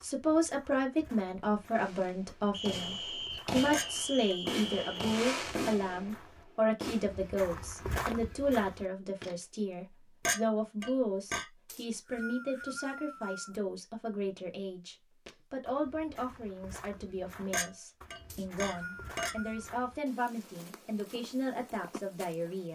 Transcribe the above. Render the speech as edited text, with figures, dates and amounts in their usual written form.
Suppose a private man offer a burnt offering. He must slay either a bull, a lamb, or a kid of the goats, and the two latter of the first year. Though of bulls, he is permitted to sacrifice those of a greater age. But all burnt offerings are to be of males, inborn, and there is often vomiting and occasional attacks of diarrhea.